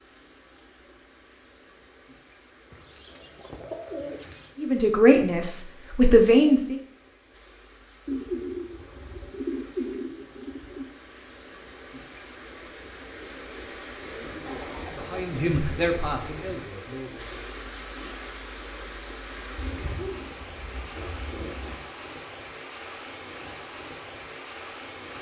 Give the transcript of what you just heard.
Even to greatness, with the vain thing. Behind him, there passed an elder of noble.